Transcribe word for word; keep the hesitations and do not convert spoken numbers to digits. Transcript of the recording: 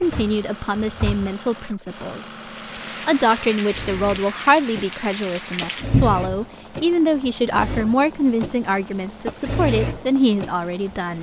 continued upon the same mental principles, a doctrine which the world will hardly be credulous enough to swallow, even though he should offer more convincing arguments to support it than he has already done.